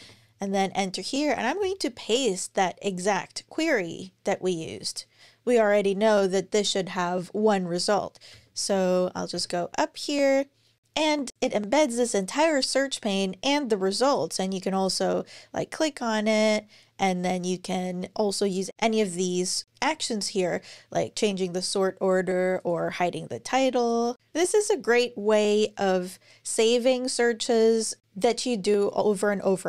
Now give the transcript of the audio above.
and then enter here. And I'm going to paste that exact query that we used. We already know that this should have one result. So I'll just go up here, and it embeds this entire search pane and the results. And you can also like click on it, and then you can also use any of these actions here, like changing the sort order or hiding the title. This is a great way of saving searches that you do over and over